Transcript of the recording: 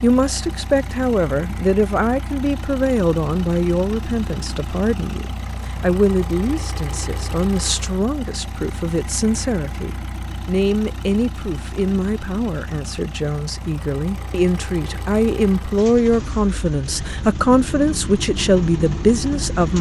You must expect, however, that if I can be prevailed on by your repentance to pardon you, I will at least insist on the strongest proof of its sincerity." "Name any proof in my power," answered Jones eagerly. "I entreat, I implore your confidence, a confidence which it shall be the business of